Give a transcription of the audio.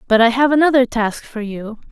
But I have another task for you.